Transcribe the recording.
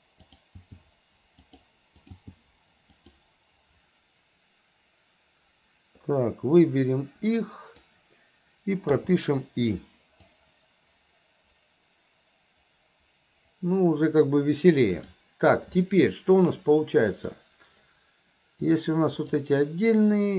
Так, выберем их и пропишем «и». Ну, уже как бы веселее. Так, теперь, что у нас получается? Если у нас вот эти отдельные